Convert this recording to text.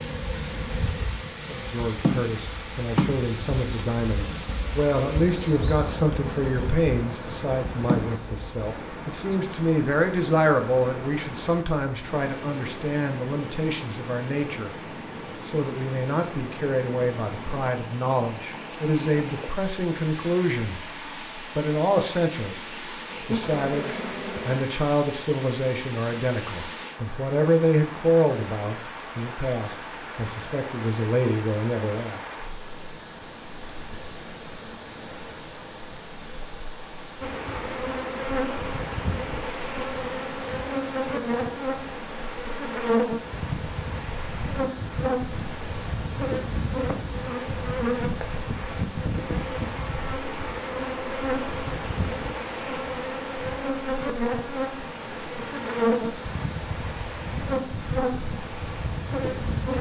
George Curtis, and I showed him some of the diamonds. Well, at least you have got something for your pains besides my worthless self. It seems to me very desirable that we should sometimes try to understand the limitations of our nature, so that we may not be carried away by the pride of knowledge. It is a depressing conclusion, but in all essentials, the savage and the child of civilization are identical, and whatever they had quarreled about in the past, I suspect it was a lady they'll never ask.